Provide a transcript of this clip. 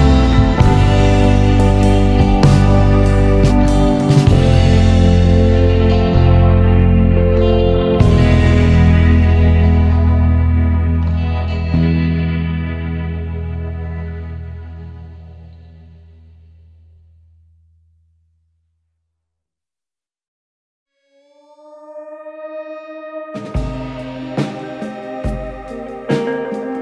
(no speech)